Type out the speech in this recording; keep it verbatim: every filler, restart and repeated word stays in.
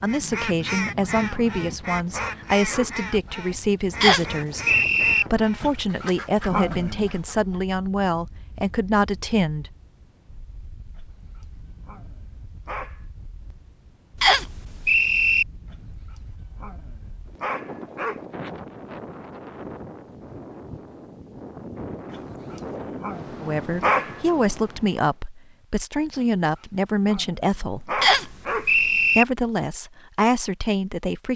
On this occasion, as on previous ones, I assisted Dick to receive his visitors, but unfortunately Ethel had been taken suddenly unwell and could not attend. However, he always looked me up, but strangely enough never mentioned Ethel. Nevertheless, I ascertained that they frequently